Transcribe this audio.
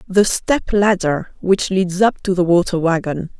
The step ladder, which leads up to the water wagon.